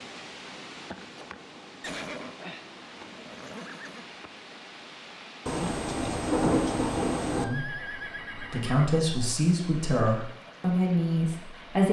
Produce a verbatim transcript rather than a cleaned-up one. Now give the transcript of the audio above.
The Countess was seized with terror. On her knees,